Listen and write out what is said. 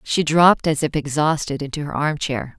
She dropped as if exhausted into her armchair.